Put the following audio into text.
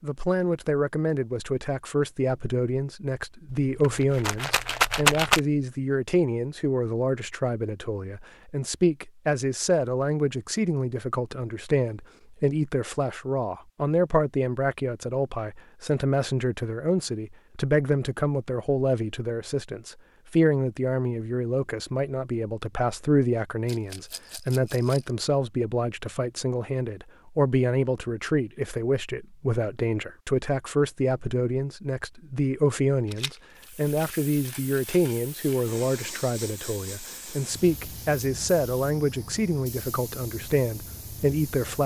The plan which they recommended was to attack first the Apododians, next the Ophionians, and after these the Eurytanians, who are the largest tribe in Aetolia, and speak, as is said, a language exceedingly difficult to understand, and eat their flesh raw. On their part, the Ambraciots at Olpae sent a messenger to their own city to beg them to come with their whole levy to their assistance, fearing that the army of Eurylochus might not be able to pass through the Acarnanians, and that they might themselves be obliged to fight single-handed, or be unable to retreat, if they wished it, without danger. To attack first the Apododians, next the Ophionians, and after these the Eurytanians, who are the largest tribe in Aetolia, and speak, as is said, a language exceedingly difficult to understand, and eat their flesh